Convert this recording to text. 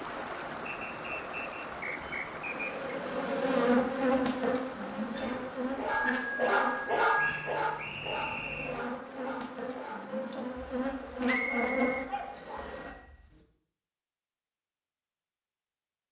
(no speech)